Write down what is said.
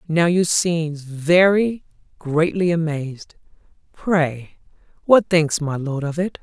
Now you seem very greatly amazed. Pray, what thinks my lord of it?